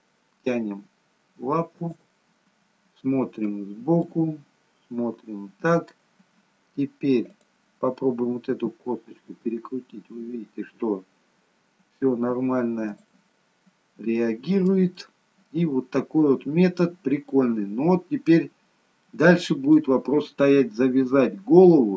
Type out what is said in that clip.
тянем лапу, смотрим сбоку, смотрим так. Теперь попробуем вот эту косточку перекрутить. Вы видите, что все нормально реагирует. И вот такой вот метод прикольный. Но вот теперь дальше будет вопрос стоять: завязать голову